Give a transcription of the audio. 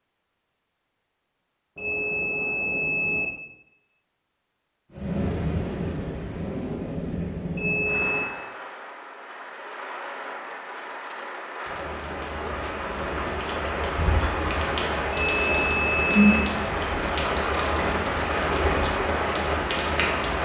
(no speech)